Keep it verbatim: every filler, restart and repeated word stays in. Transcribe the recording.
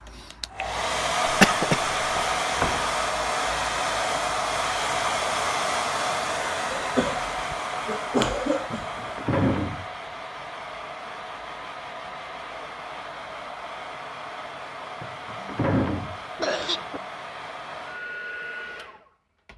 (no speech)